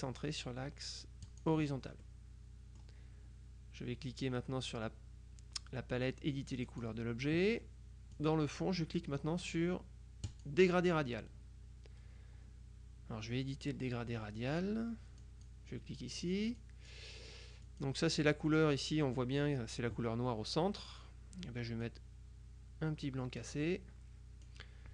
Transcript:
centré sur l'axe horizontal. Je vais cliquer maintenant sur la palette éditer les couleurs de l'objet. Dans le fond, je clique maintenant sur dégradé radial. Alors je vais éditer le dégradé radial. Je clique ici. Donc ça c'est la couleur ici, on voit bien, c'est la couleur noire au centre. Et bien, je vais mettre un petit blanc cassé.